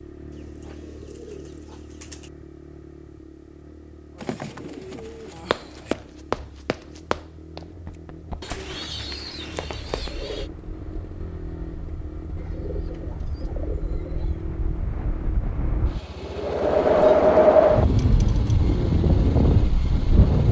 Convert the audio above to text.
(no speech)